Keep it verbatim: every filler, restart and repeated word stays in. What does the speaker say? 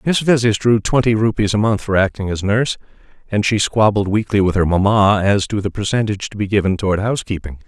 Miss Vezzis drew twenty rupees a month for acting as nurse, and she squabbled weekly with her mamma as to the percentage to be given toward housekeeping.